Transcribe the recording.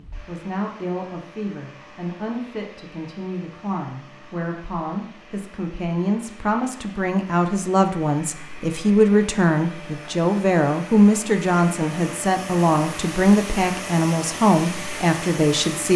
was now ill of fever and unfit to continue the climb, whereupon his companions promised to bring out his loved ones if he would return with Joe Vero, whom Mr. Johnson had sent along to bring the pack animals home after they should see